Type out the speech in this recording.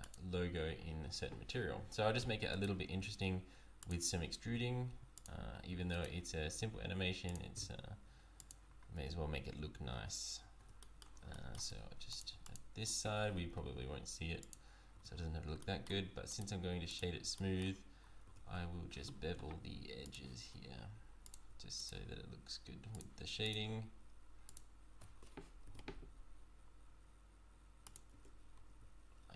logo in a certain material. So I'll just make it a little bit interesting with some extruding. Even though it's a simple animation, it's may as well make it look nice. So just at this side, we probably won't see it, so it doesn't have to look that good. But since I'm going to shade it smooth, I will just bevel the edges here, just so that it looks good with the shading.